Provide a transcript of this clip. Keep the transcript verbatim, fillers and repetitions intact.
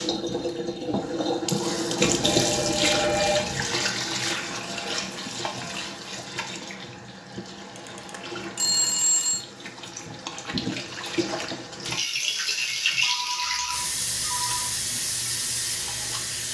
(no speech)